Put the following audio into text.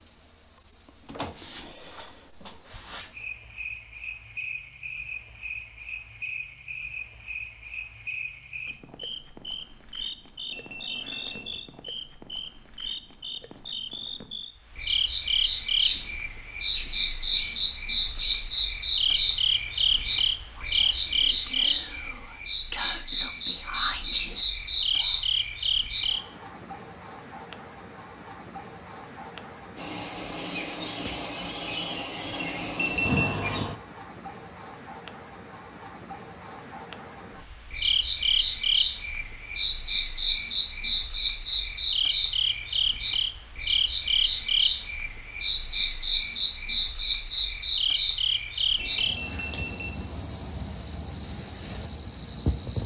(no speech)